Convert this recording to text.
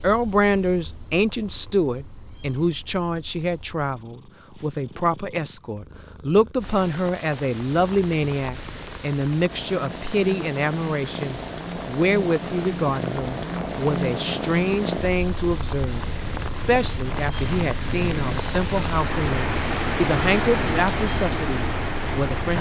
Earl Brandir's ancient steward, in whose charge she had traveled with a proper escort, looked upon her as a lovely maniac, and the mixture of pity and admiration wherewith he regarded her was a strange thing to observe, especially after he had seen our simple house in it. He hankered after subtlety, where the French